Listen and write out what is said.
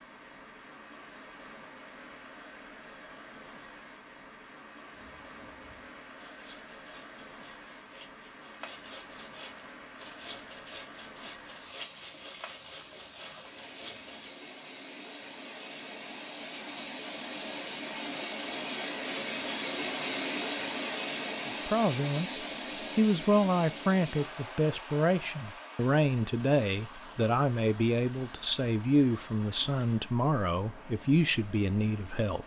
Province, he was well-nigh frantic with desperation. "Rain today, that I may be able to save you from the sun tomorrow if you should be in need of help."